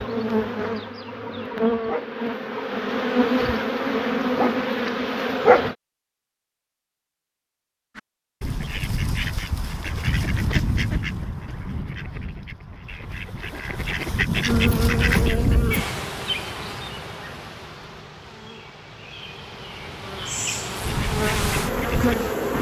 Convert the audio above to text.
(no speech)